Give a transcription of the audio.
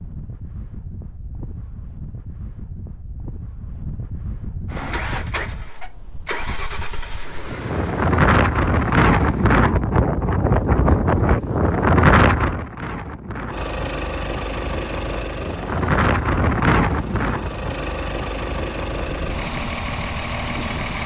(no speech)